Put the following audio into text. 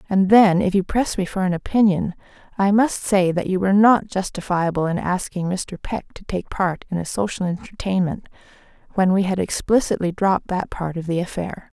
And then, if you press me for an opinion, I must say that you were not justifiable in asking Mr. Peck to take part in a social entertainment when we had explicitly dropped that part of the affair.